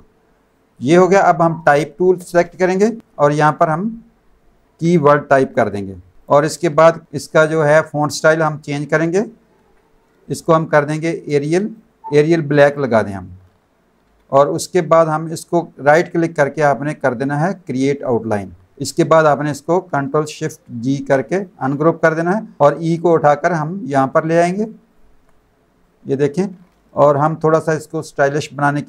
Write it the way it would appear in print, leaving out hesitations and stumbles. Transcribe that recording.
ये हो गया। अब हम टाइप टूल सेलेक्ट करेंगे और यहाँ पर हम कीवर्ड टाइप कर देंगे और इसके बाद इसका जो है फ़ॉन्ट स्टाइल हम चेंज करेंगे। इसको हम कर देंगे एरियल ब्लैक लगा दें हम, और उसके बाद हम इसको राइट क्लिक करके आपने कर देना है क्रिएट आउटलाइन। इसके बाद आपने इसको Ctrl+Shift+G करके अनग्रुप कर देना है और ई को उठाकर हम यहाँ पर ले आएंगे, ये देखें। और हम थोड़ा सा इसको स्टाइलिश बनाने